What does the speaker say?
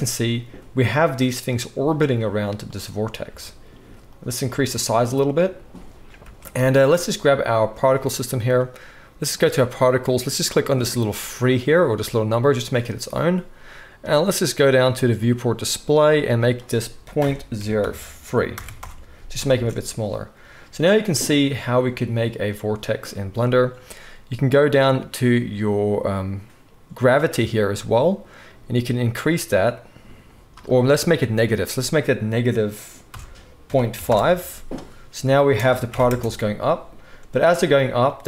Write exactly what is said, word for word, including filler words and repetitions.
can see we have these things orbiting around this vortex. Let's increase the size a little bit. And uh, let's just grab our particle system here. Let's just go to our particles. Let's just click on this little free here, or this little number, just to make it its own. And let's just go down to the viewport display and make this zero point zero three. Just make them a bit smaller. So now you can see how we could make a vortex in Blender. You can go down to your um, gravity here as well, and you can increase that, or let's make it negative. So let's make that negative zero point five. So now we have the particles going up, but as they're going up,